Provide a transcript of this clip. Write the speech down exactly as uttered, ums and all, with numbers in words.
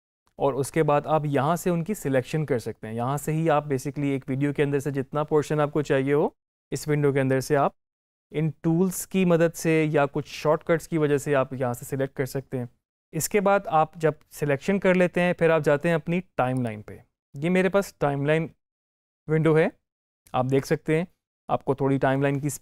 और उसके बाद आप यहाँ से उनकी सिलेक्शन कर सकते हैं। यहाँ से ही आप बेसिकली एक वीडियो के अंदर से जितना पोर्शन आपको चाहिए हो इस विंडो के अंदर से आप इन टूल्स की मदद से या कुछ शॉर्टकट्स की वजह से आप यहाँ से सिलेक्ट कर सकते हैं। इसके बाद आप जब सिलेक्शन कर लेते हैं फिर आप जाते हैं अपनी टाइमलाइन पे। ये मेरे पास टाइमलाइन विंडो है, आप देख सकते हैं। आपको थोड़ी टाइमलाइन की